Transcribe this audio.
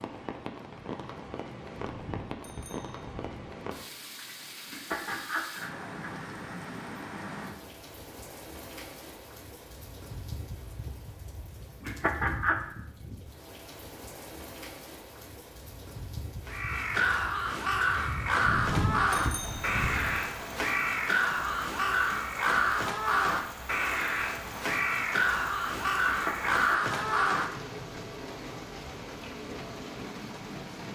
(no speech)